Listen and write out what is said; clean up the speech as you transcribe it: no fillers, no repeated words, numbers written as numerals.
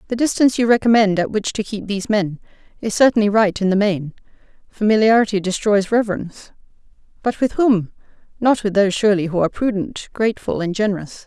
The distance you recommend at which to keep these men is certainly right in the main. Familiarity destroys reverence. But with whom? Not with those surely who are prudent, grateful, and generous.